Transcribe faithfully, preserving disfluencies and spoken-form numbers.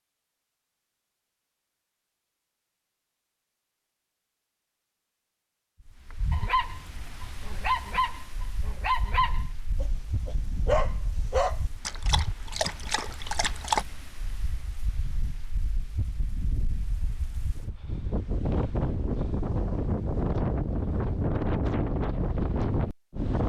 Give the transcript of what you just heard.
(no speech)